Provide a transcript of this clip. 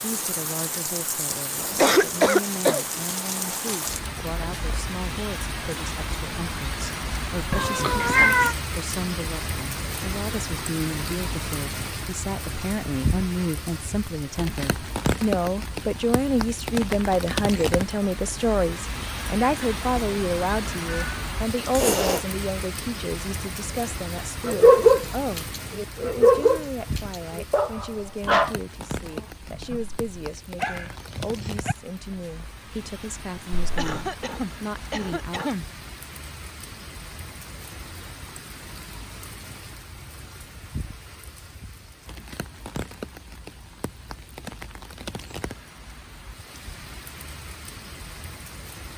East of the larger wholesale area, many men and women too brought out their small hoards to purchase extra comforts, or precious keepsakes for some beloved one. While this was being revealed to Phil, he sat apparently unmoved and simply attentive. No, but Joanna used to read them by the 100 and tell me the stories, and I've heard Father read aloud to you, and the older girls and the younger teachers used to discuss them at school. Oh, it was generally at twilight, when she was getting Peter to sleep, that she was busiest making old beasts into new. He took his cap and was gone, not heeding out.